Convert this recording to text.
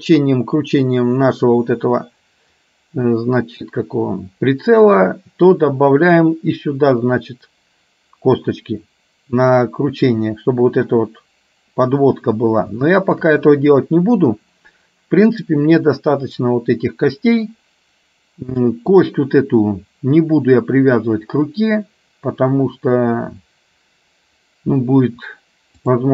кручением нашего вот этого, значит, какого прицела, то добавляем и сюда, значит, косточки на кручение, чтобы вот эта вот подводка была. Но я пока этого делать не буду. В принципе, мне достаточно вот этих костей. Кость вот эту не буду я привязывать к руке, потому что, ну, будет возможно